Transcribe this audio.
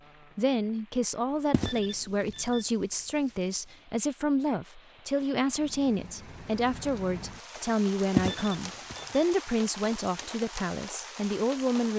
Then kiss all that place where it tells you its strength is, as if from love, till you ascertain it, and afterward tell me when I come." Then the prince went off to the palace, and the old woman